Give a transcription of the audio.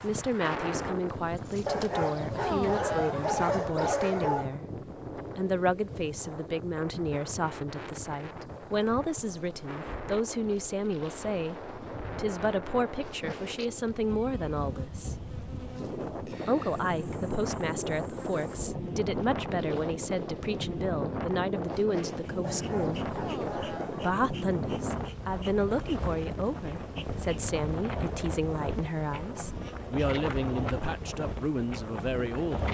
Mr. Matthews, coming quietly to the door a few minutes later, saw the boy standing there, and the rugged face of the big mountaineer softened at the sight. When all this is written, those who knew Sammy will say, "'Tis but a poor picture, for she is something more than all this." Uncle Ike, the postmaster at the Forks, did it much better when he said to Preachin' Bill, the night of the doin's at the Cove School, "Ba thundas, I've been a-looking for you over," said Sammy, a teasing light in her eyes. "We are living in the patched-up ruins of a very old